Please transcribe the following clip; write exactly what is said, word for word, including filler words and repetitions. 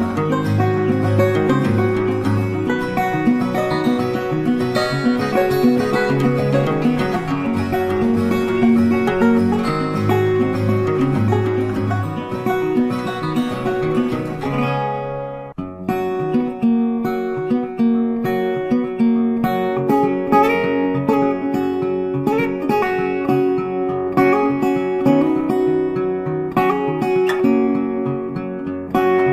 (no speech)